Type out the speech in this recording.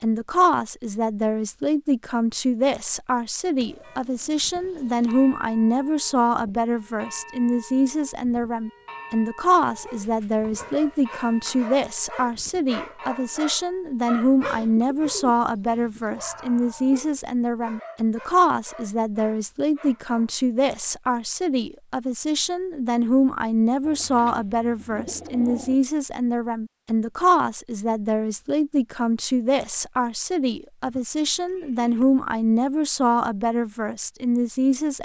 And the cause is that there is lately come to this our city a physician than whom I never saw a better versed in diseases and their remedies. And the cause is that there is lately come to this our city a physician than whom I never saw a better versed in diseases and their remedies. And the cause is that there is lately come to this our city a physician than whom I never saw a better versed in diseases and their remedies. And the cause is that there is lately come to this our city a physician than whom I never saw a better versed in diseases